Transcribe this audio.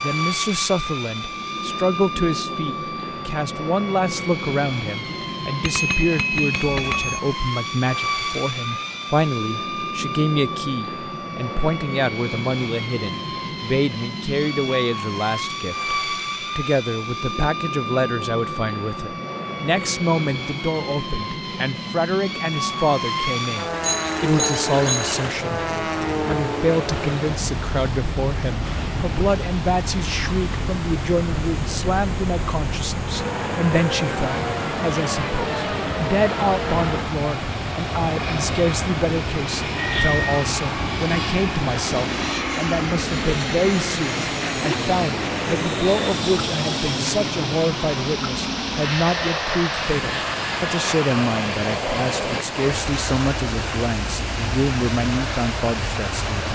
Then Mr. Sutherland struggled to his feet, cast one last look around him, and disappeared through a door which had opened like magic before him. Finally, she gave me a key, and pointing out where the money lay hidden, bade me carry it away as her last gift, together with the package of letters I would find with it. Next moment the door opened, and Frederick and his father came in. It was a solemn procession, having failed to convince the crowd before him. Her blood and Batsy's shriek from the adjoining room swam through my consciousness, and then she fell, as I supposed, dead out on the floor, and I, in scarcely better case, fell also. When I came to myself, and that must have been very soon, I found that the blow of which I had been such a horrified witness had not yet proved fatal. Such a state of mind that I passed with scarcely so much as a glance the room where my new-found father sat sleeping.